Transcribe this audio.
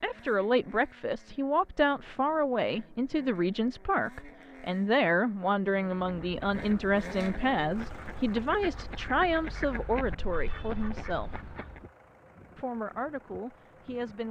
After a late breakfast, he walked out far away into the Regent's Park, and there, wandering among the uninteresting paths, he devised triumphs of oratory for himself. Former article, he has been